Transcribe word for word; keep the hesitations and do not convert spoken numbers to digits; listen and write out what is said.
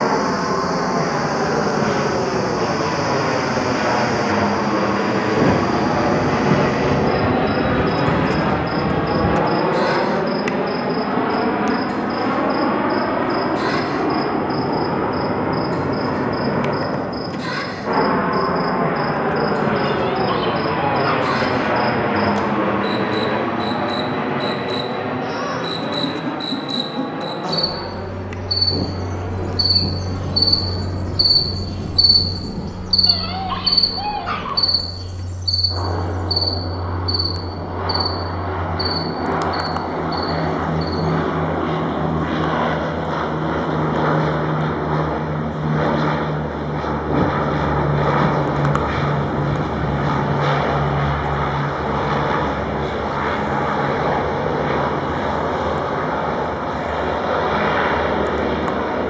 (no speech)